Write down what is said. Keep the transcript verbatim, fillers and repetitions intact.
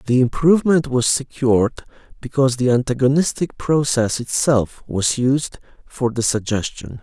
The improvement was secured because the antagonistic process itself was used for the suggestion.